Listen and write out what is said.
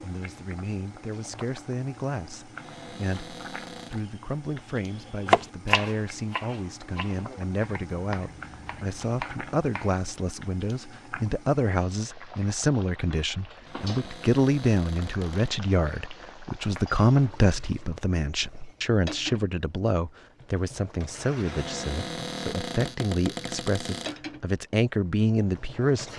In those that remained, there was scarcely any glass, and through the crumbling frames by which the bad air seemed always to come in and never to go out, I saw through other glassless windows into other houses in a similar condition, and looked giddily down into a wretched yard, which was the common dust heap of the mansion. Assurance shivered at a blow. There was something so religious in it, so affectingly expressive of its anchor being in the purest